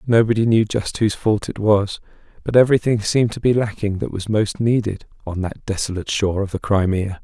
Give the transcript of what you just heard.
Nobody knew just whose fault it was, but everything seemed to be lacking that was most needed on that desolate shore of the Crimea.